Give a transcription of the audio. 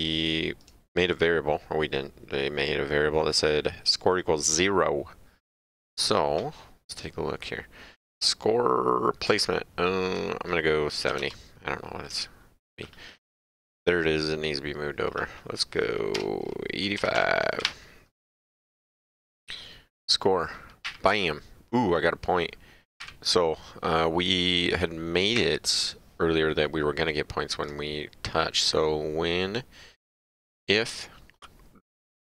we made a variable, or we didn't, they made a variable that said score equals 0. So let's take a look here. Score replacement, I'm gonna go 70. I don't know what it's be. There it is, it needs to be moved over. Let's go 85. Score, bam. Ooh, I got a point. So we had made it earlier that we were gonna get points when we touch. So if